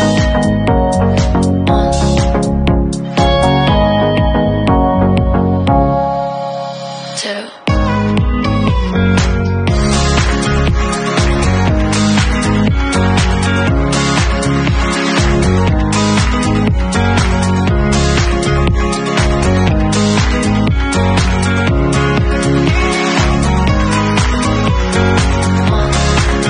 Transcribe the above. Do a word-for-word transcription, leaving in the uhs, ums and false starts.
(no speech)